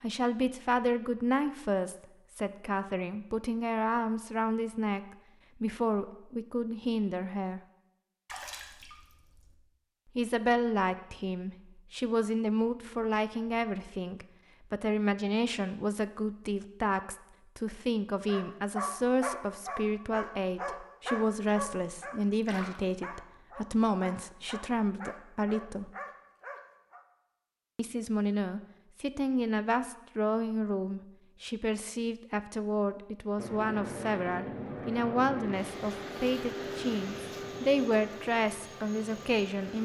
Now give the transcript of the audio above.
"I shall bid father good night first," said Catherine, putting her arms round his neck before we could hinder her. Isabel liked him. She was in the mood for liking everything, but her imagination was a good deal taxed to think of him as a source of spiritual aid. She was restless and even agitated. At moments she trembled a little. Mrs. Molyneux, sitting in a vast drawing-room, she perceived afterward it was one of several, in a wilderness of faded chintz. They were dressed on this occasion in